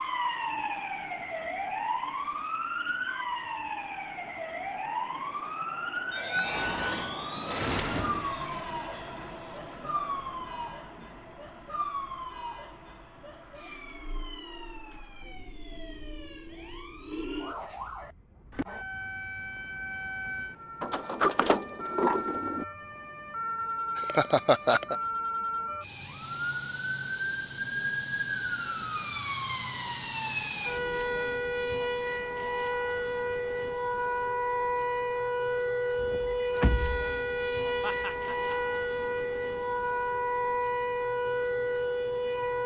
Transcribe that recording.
(no speech)